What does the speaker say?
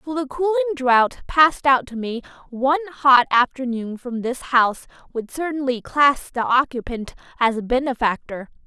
Will the cooling draught passed out to me one hot afternoon from this house would certainly class the occupant as a benefactor.